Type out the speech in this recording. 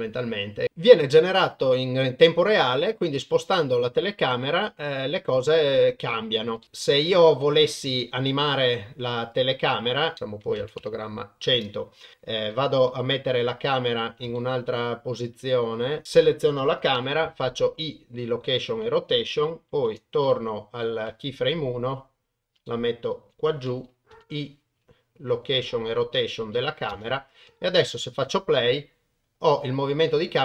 fondamentalmente. Viene generato in tempo reale, quindi spostando la telecamera le cose cambiano. Se io volessi animare la telecamera, siamo poi al fotogramma 100, vado a mettere la camera in un'altra posizione, seleziono la camera, faccio I di location e rotation, poi torno al keyframe 1, la metto qua giù, I location e rotation della camera, e adesso se faccio play ho il movimento di camera